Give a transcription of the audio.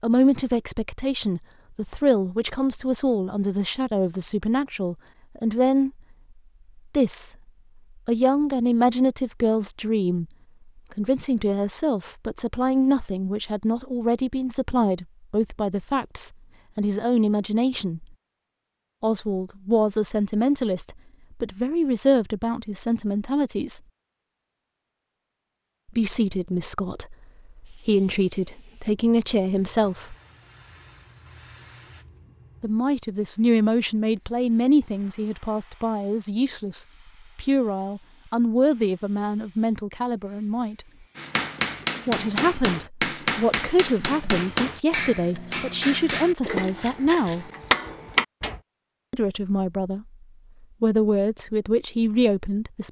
a moment of expectation, the thrill which comes to us all under the shadow of the supernatural, and then this, a young and imaginative girl's dream, convincing to herself but supplying nothing which had not already been supplied both by the facts and his own imagination. Oswald was a sentimentalist, but very reserved about his sentimentalities. "Be seated, Miss Scott," he entreated, taking a chair himself. The might of this new emotion made plain many things he had passed by as useless, puerile, unworthy of a man of mental calibre and might. What had happened? What could have happened since yesterday that she should emphasize that now? "Considerate of my brother," were the words with which he reopened this